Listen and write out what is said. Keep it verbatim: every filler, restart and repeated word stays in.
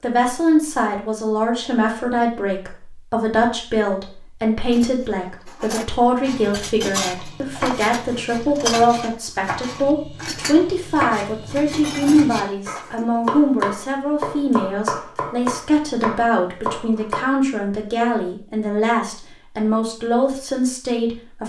The vessel inside was a large hermaphrodite brig of a Dutch build and painted black, with a tawdry gilt figurehead. To forget the triple blur of that spectacle, twenty-five or thirty human bodies, among whom were several females, lay scattered about between the counter and the galley in the last and most loathsome state of